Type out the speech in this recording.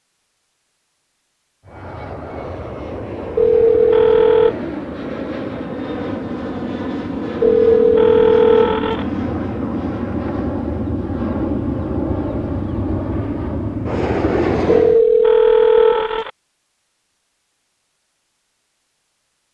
(no speech)